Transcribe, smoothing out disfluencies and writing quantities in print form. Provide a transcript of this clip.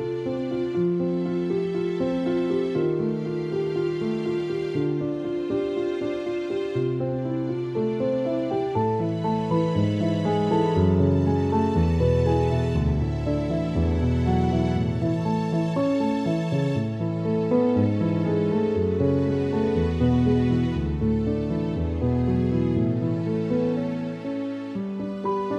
(no speech)